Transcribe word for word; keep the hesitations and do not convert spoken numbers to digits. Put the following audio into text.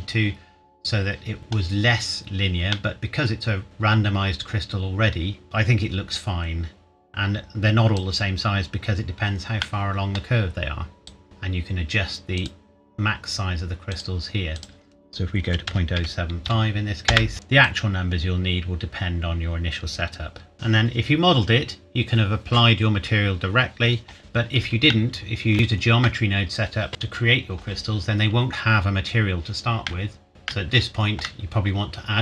to so that it was less linear, but because it's a randomized crystal already, I think it looks fine. And they're not all the same size because it depends how far along the curve they are. And you can adjust the max size of the crystals here. So if we go to zero point zero seven five in this case, the actual numbers you'll need will depend on your initial setup. And then if you modeled it, you can have applied your material directly, but if you didn't, if you used a geometry node setup to create your crystals, then they won't have a material to start with. So at this point, you probably want to add